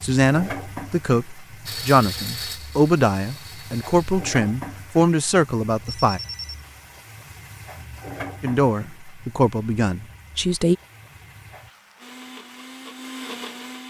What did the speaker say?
Susanna, the cook, Jonathan, Obadiah, and Corporal Trim formed a circle about the fire. In door, the corporal begun. Tuesday.